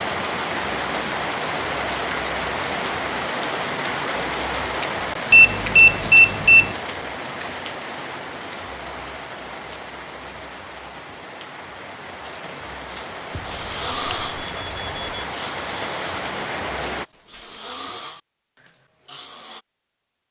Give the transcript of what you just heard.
(no speech)